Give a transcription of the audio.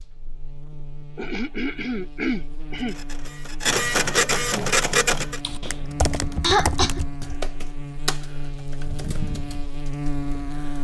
(no speech)